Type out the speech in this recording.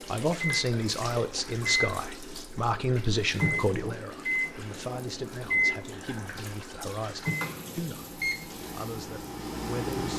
I've often seen these islets in the sky, marking the position of the Cordillera, when the far distant mountains have been hidden beneath the horizon. Who knows? Others that where there is